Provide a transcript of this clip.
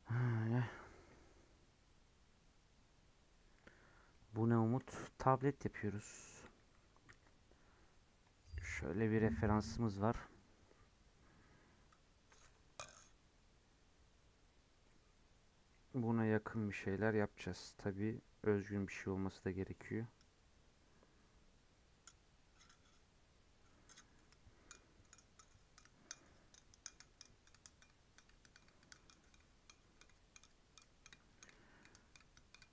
Bu ne Umut? Tablet yapıyoruz. Şöyle bir referansımız var. Buna yakın bir şeyler yapacağız. Tabii özgün bir şey olması da gerekiyor.